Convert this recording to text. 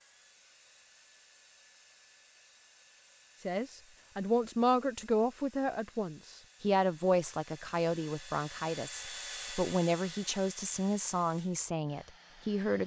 says, and wants Margaret to go off with her at once. He had a voice like a coyote with bronchitis, but whenever he chose to sing a song, he sang it. He heard a